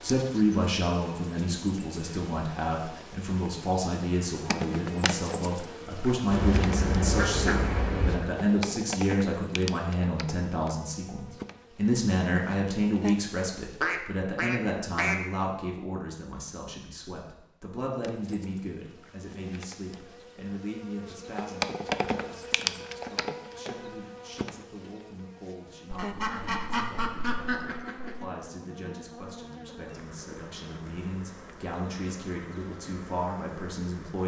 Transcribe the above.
Set free by Shalom from any scruples I still might have, and from those false ideas so highly rid oneself of, I pushed my business in such sin that at the end of 6 years I could lay my hand on 10,000 sequins. In this manner, I obtained a week's respite, but at the end of that time, the Laut gave orders that my cell should be swept. The bloodletting did me good, as it made me sleep, and relieved me of the spasm of the shoots at the wolf in the cold should not be applies to the judge's questions respecting the selection of maidens. Gallantry is carried a little too far by persons employed